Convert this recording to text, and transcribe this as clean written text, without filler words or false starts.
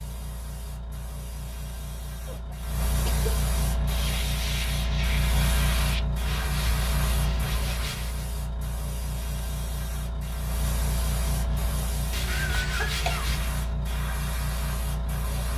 (no speech)